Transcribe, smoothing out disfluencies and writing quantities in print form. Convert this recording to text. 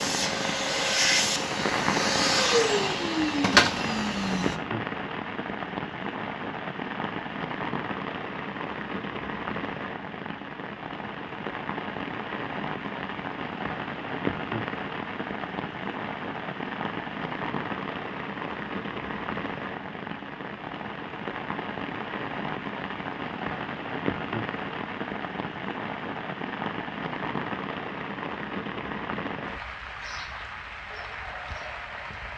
(no speech)